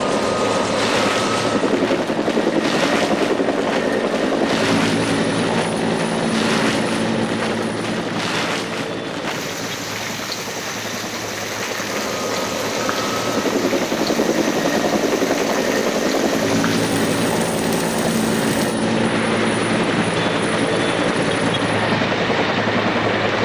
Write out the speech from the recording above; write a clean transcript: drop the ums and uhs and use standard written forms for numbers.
(no speech)